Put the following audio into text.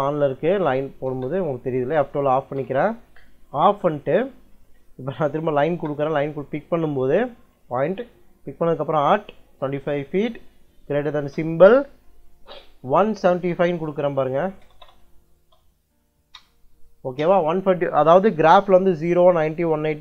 ஆனில் இருக்குது. லைன் போடும்போது உங்களுக்கு தெரியுதுல்ல, F12 ஆஃப் பண்ணிக்கிறேன். ஆஃப் பண்ணிட்டு இப்போ நான் திரும்ப லைன் கொடுக்குறேன். லைன் பிக் பண்ணும்போது பாயிண்ட் பிக் பண்ணதுக்கப்புறம் at 25 feet greater than symbol 175 கொடுக்குறேன் பாருங்கள். ஓகேவா, 140, அதாவது கிராஃபில் வந்து 0, 90, 180